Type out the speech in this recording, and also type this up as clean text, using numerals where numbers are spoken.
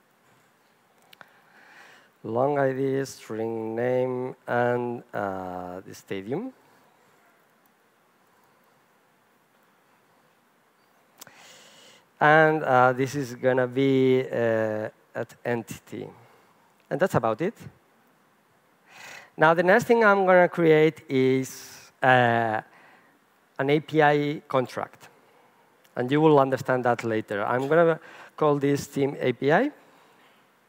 Long ID, string name, and the stadium. And this is going to be at entity. And that's about it. Now, the next thing I'm going to create is an API contract. And you will understand that later. I'm going to call this team API.